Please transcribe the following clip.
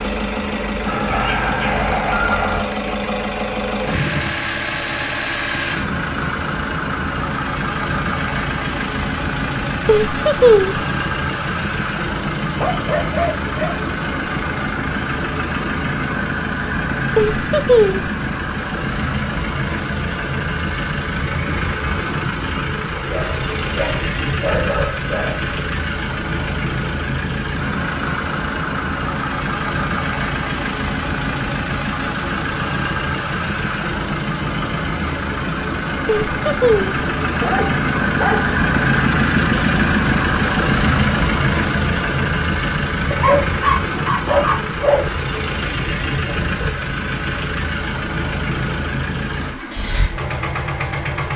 (no speech)